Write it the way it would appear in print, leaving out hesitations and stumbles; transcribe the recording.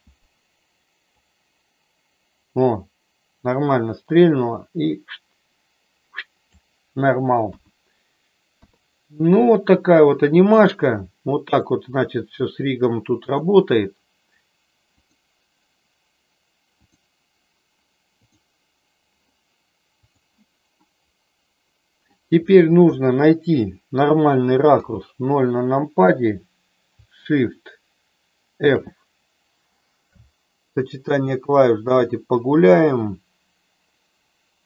Вот, нормально стрельнуло и нормал. Ну, вот такая вот анимашка. Вот так вот, значит, все с ригом тут работает. Теперь нужно найти нормальный ракурс 0 на нампаде. Shift F. Сочетание клавиш давайте погуляем.